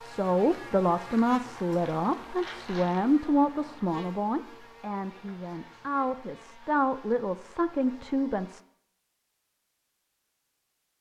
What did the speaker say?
So the Elastomast slid off and swam toward the smaller boy, and he ran out his stout little sucking tube and